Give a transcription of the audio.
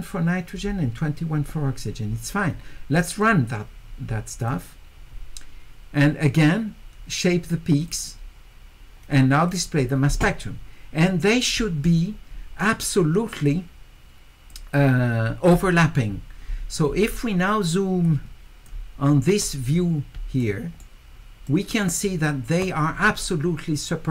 for nitrogen and 21 for oxygen. It's fine. Let's run that stuff. And again, shape the peaks and now display the mass spectrum. And they should be absolutely overlapping. So if we now zoom on this view here, we can see that they are absolutely